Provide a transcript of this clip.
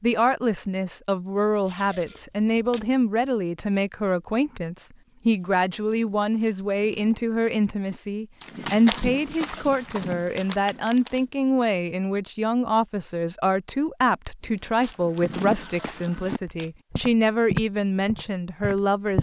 The artlessness of rural habits enabled him readily to make her acquaintance. He gradually won his way into her intimacy, and paid his court to her in that unthinking way in which young officers are too apt to trifle with rustic simplicity. She never even mentioned her lover's